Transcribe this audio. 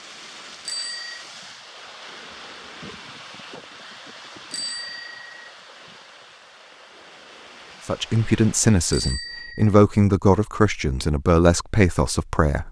Such impudent cynicism, invoking the God of Christians in a burlesque pathos of prayer.